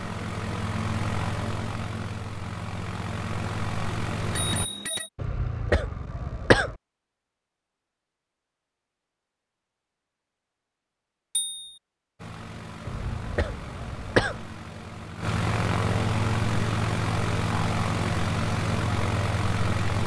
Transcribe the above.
(no speech)